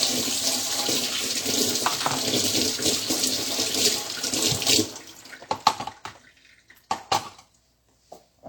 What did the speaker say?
(no speech)